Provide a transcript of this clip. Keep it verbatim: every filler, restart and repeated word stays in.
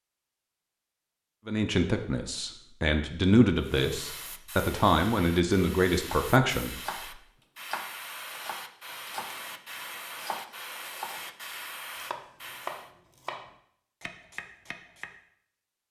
of an ancient thickness, and denuded of this, at the time when it is in the greatest perfection.